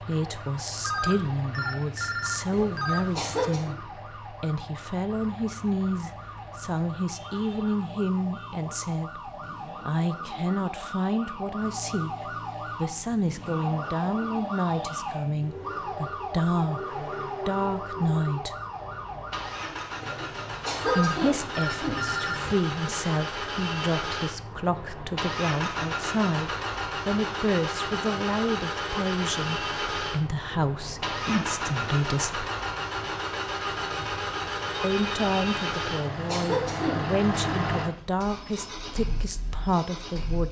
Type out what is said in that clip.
It was still in the woods, so very still, and he fell on his knees, sung his evening hymn, and said, "I cannot find what I seek. The sun is going down and night is coming, a dark, dark night." In his efforts to free himself, he dropped his clock to the ground outside, when it burst with a loud explosion, and the house instantly Same time to the poor boy, he went into the darkest, thickest part of the wood.